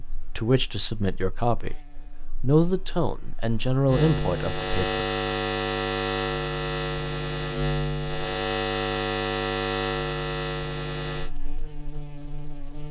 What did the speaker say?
to which to submit your copy. Know the tone and general import of the paper.